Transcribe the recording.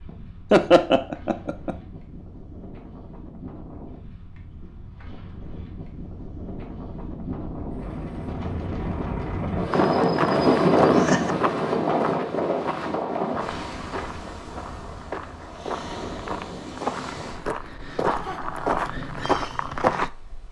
(no speech)